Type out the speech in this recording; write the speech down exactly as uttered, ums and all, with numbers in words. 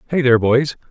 Hey there, boys.